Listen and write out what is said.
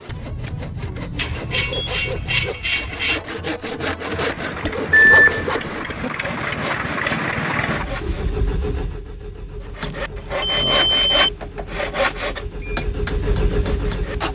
(no speech)